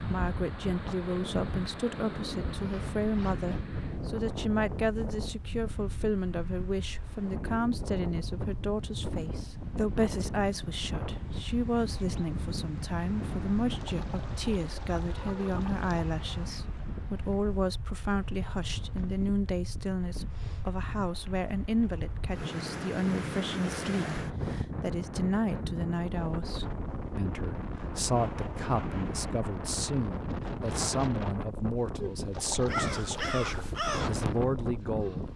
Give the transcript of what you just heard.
Margaret gently rose up and stood opposite to her frail mother, so that she might gather the secure fulfillment of her wish from the calm steadiness of her daughter's face. Though Bessie's eyes were shut, she was listening for some time, for the moisture of tears gathered heavy on her eyelashes. But all was profoundly hushed in the noonday stillness of a house where an invalid catches the unrefreshing sleep that is denied to the night hours. Entered, sought the cup, and discovered soon that someone of mortals had searched his treasure, his lordly gold,